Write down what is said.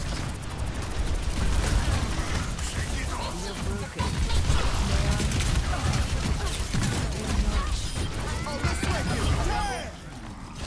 (no speech)